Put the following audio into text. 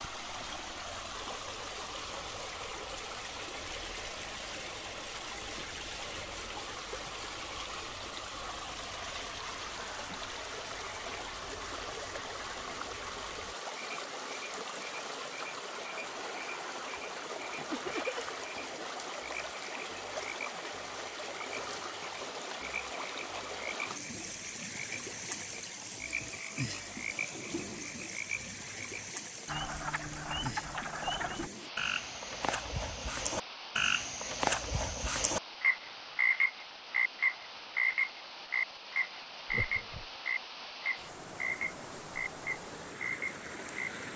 (no speech)